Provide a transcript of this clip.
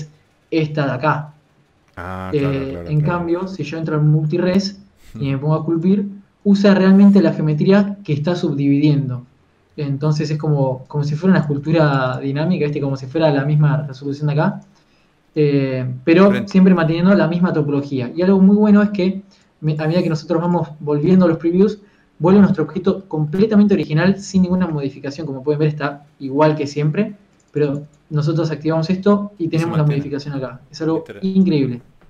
esta de acá. En cambio, si yo entro en multires y me pongo a esculpir, usa realmente la geometría que está subdividiendo. Entonces es como si fuera una escultura dinámica, como si fuera la misma resolución de acá, pero siempre manteniendo la misma topología. Y algo muy bueno es que a medida que nosotros vamos volviendo a los previews, vuelve nuestro objeto completamente original sin ninguna modificación. Como pueden ver, está igual que siempre, pero nosotros activamos esto y tenemos la modificación acá. Es algo increíble.